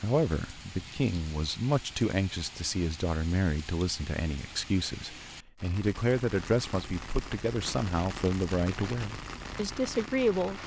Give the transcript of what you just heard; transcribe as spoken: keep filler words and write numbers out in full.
However, the king was much too anxious to see his daughter married to listen to any excuses, and he declared that a dress must be put together somehow for the bride to wear. It is disagreeable